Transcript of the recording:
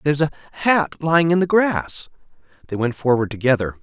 There's a hat lying in the grass." They went forward together.